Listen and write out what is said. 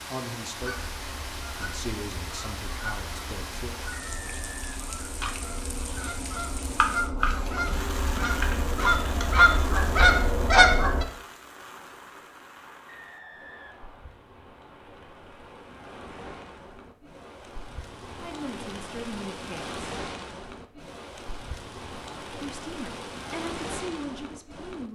On he spoke, and seers and sundry powers broke forth. Your steamer, and I could see you enjoy this plane.